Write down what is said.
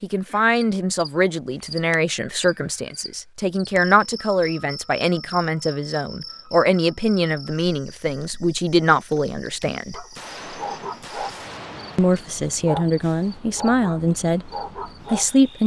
He confined himself rigidly to the narration of circumstances, taking care not to color events by any comment of his own, or any opinion of the meaning of things which he did not fully understand. Metamorphosis he had undergone, he smiled and said, "I sleep and